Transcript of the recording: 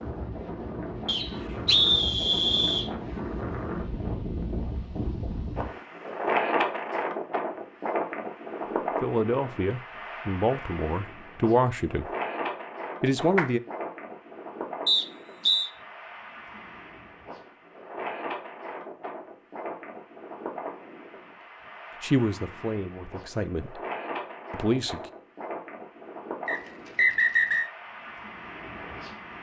Philadelphia, from Baltimore to Washington. It is one of the She was aflame with excitement. Police